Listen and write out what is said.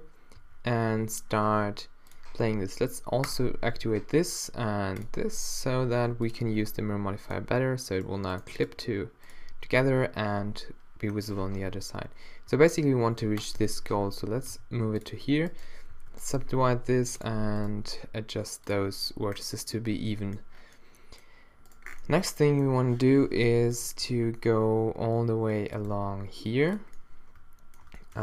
and start playing this. Let's also activate this and this so that we can use the mirror modifier better, so it will now clip together and be visible on the other side. So basically we want to reach this goal, so let's move it to here, subdivide this and adjust those vertices to be even. Next thing we want to do is to go all the way along here